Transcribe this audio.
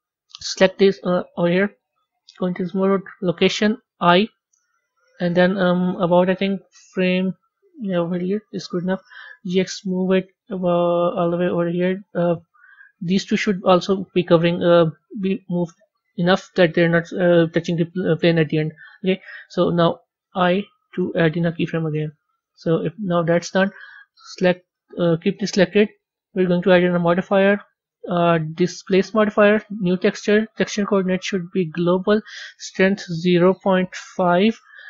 select this over here, go into this mode, location I, and then about I think frame over here is good enough. GX move it about all the way over here. These two should also be covering be moved enough that they're not touching the plane at the end. Okay, so now I to add in a keyframe again. So if now that's done, select keep this selected. We're going to add in a modifier, displace modifier, new texture. Texture coordinate should be global, strength 0.5,